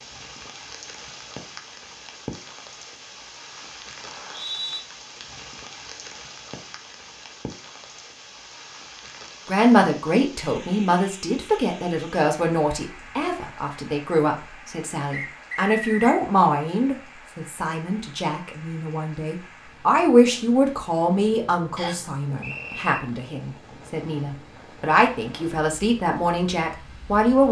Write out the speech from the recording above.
Grandmother Great told me mothers did forget their little girls were naughty ever after they grew up, said Sally. And if you don't mind, said Simon to Jack and Nina one day, I wish you would call me Uncle Simon. Happened to him, said Nina. But I think you fell asleep that morning, Jack, while you were